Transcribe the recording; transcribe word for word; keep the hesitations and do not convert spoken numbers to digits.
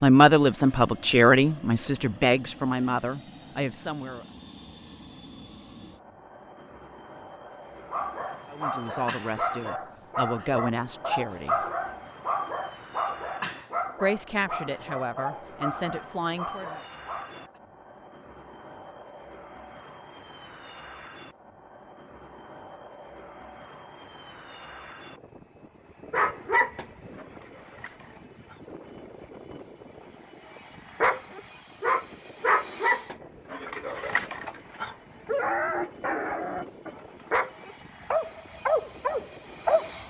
My mother lives on public charity. My sister begs for my mother. I have somewhere... I will do as all the rest do. I will go and ask charity. Grace captured it, however, and sent it flying toward me.